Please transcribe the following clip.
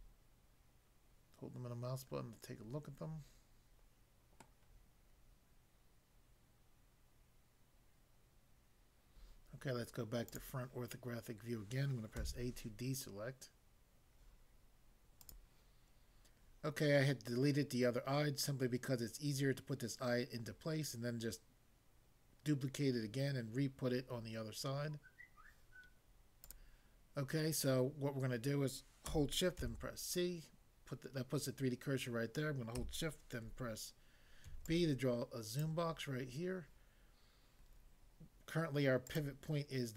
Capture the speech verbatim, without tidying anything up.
Hold them in a mouse button to take a look at them. Okay, let's go back to front orthographic view again. I'm going to press A to deselect. Okay, I had deleted the other eye simply because it's easier to put this eye into place and then just duplicate it again and re-put it on the other side. Okay, so what we're going to do is hold shift and press C. Put the, that puts the three D cursor right there. I'm going to hold shift then press B to draw a zoom box right here. Currently our pivot point is